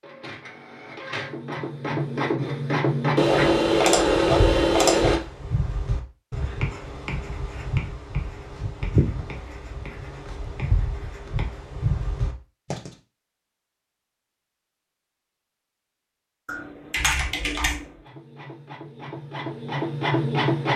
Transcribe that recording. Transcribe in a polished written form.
(no speech)